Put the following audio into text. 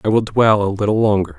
I will dwell a little longer.